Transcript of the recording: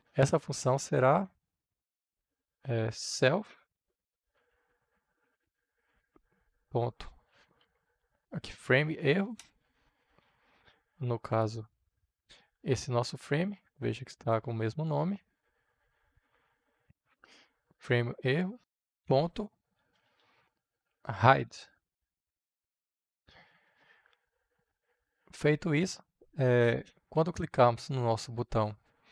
essa função será self. Ponto. Aqui, frame erro. No caso, esse nosso frame, veja que está com o mesmo nome. Frame erro. Ponto. Hide. Feito isso, quando clicarmos no nosso botão